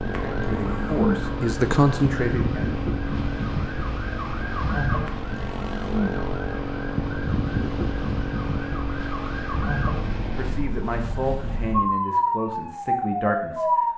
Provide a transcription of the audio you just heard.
The fourth is the concentrated energy. Perceive that my sole companion in this close and sickly darkness